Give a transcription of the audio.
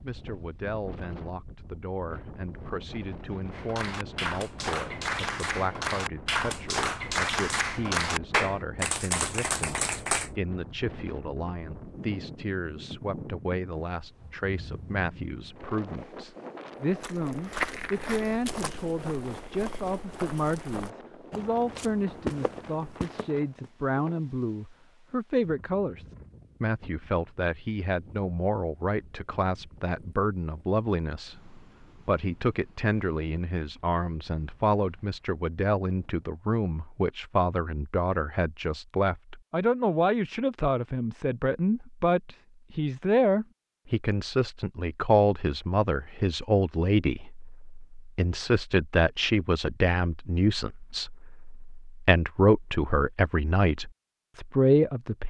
Mr. Waddell then locked the door and proceeded to inform Mr. Malfoy of the black-hearted treachery of which he and his daughter had been the victims in the Chiffield alliance. These tears swept away the last trace of Matthew's prudence. This room, which your aunt had told her was just opposite Marjorie's, was all furnished in the softest shades of brown and blue, her favorite colors. Matthew felt that he had no moral right to clasp that burden of loveliness, but he took it tenderly in his arms and followed Mr. Waddell into the room which father and daughter had just left. "I don't know why you should have thought of him," said Breton, "but he's there." He consistently called his mother his old lady, insisted that she was a damned nuisance, and wrote to her every night. Spray of the